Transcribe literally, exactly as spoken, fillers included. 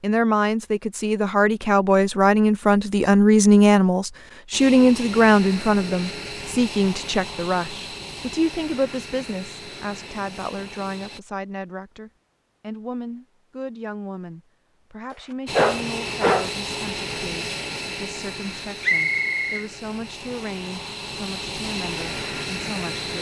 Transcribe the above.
In their minds, they could see the hardy cowboys riding in front of the unreasoning animals, shooting into the ground in front of them, seeking to check the rush. "What do you think about this business?" asked Tad Butler, drawing up beside Ned Rector. And woman, good young woman, perhaps you may find an old fellow discontented too. This circumspection. There was so much to arrange, so much to remember, and so much to